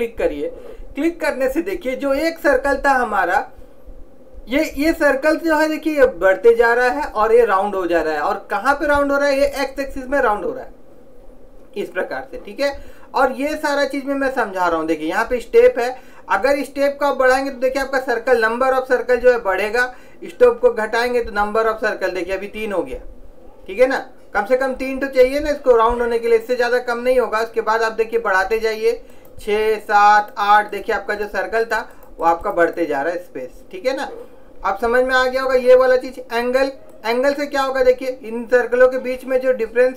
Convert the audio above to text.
Click करिए। Click करने से देखिए जो एक सर्कल था हमारा, ये सर्कल जो है देखिए ये बढ़ते जा रहा है और ये राउंड हो जा रहा है। और कहाँ पे राउंड हो रहा है? ये एक्स एक्सिस में राउंड हो रहा है इस प्रकार से, ठीक है। और ये सारा चीज में मैं समझा रहा हूँ। देखिए यहाँ पे स्टेप है, अगर स्टेप को आप बढ़ाएंगे तो देखिए आपका सर्कल, नंबर ऑफ सर्कल जो है बढ़ेगा। स्टेप को घटाएंगे तो नंबर ऑफ सर्कल देखिए अभी 3 हो गया, ठीक है ना। कम से कम 3 तो चाहिए ना इसको राउंड होने के लिए, इससे ज्यादा कम नहीं होगा। उसके बाद आप देखिए बढ़ाते जाइए 6, 7, 8, देखिए आपका जो सर्कल था वो आपका बढ़ते जा रहा है स्पेस, ठीक है ना। आप समझ में आ गया होगा ये वाला चीज। एंगल से क्या होगा? देखिए इन सर्कलों के बीच में जो डिफरेंस